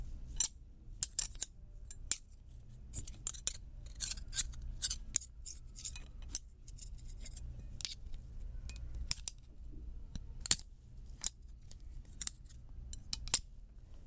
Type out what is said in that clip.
(no speech)